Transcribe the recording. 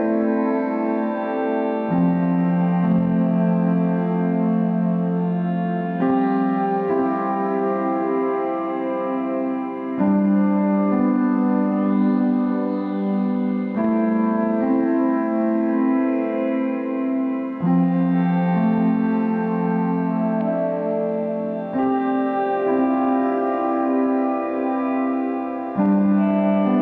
(no speech)